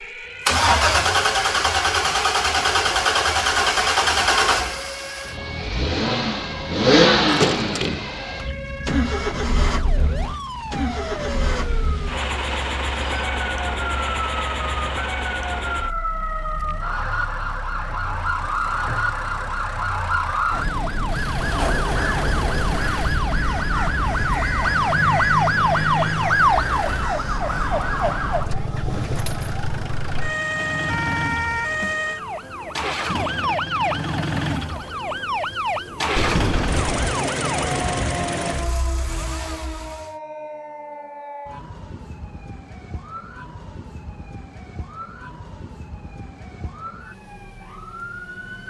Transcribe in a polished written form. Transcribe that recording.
(no speech)